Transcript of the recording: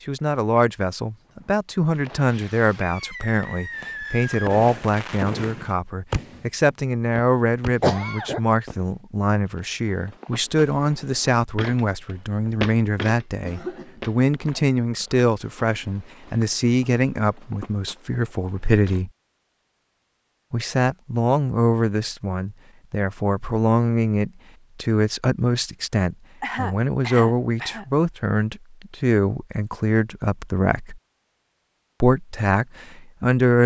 She was not a large vessel, about 200 tons or thereabouts apparently, painted all black down to her copper, excepting a narrow red ribbon which marked the line of her sheer. We stood on to the southward and westward during the remainder of that day, the wind continuing still to freshen, and the sea getting up with most fearful rapidity. We sat long over this one, therefore, prolonging it to its utmost extent, and when it was over we both turned to and cleared up the wreck. Port tack under